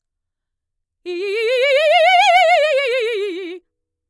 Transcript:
(no speech)